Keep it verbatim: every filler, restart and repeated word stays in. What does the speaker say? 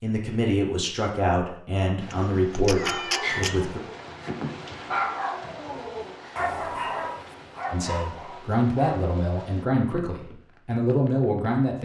In the committee, it was struck out, and on the report, it was with... And say, grind that, little mill, and grind quickly. And the little mill will grind that